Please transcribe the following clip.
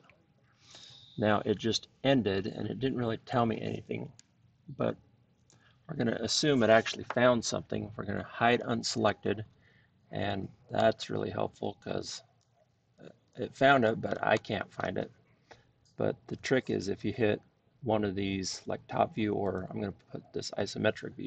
Now it just ended and it didn't really tell me anything, but we're going to assume it actually found something. We're going to hide unselected, and that's really helpful because it found it, but I can't find it. But the trick is if you hit one of these, like top view, or I'm going to put this isometric view,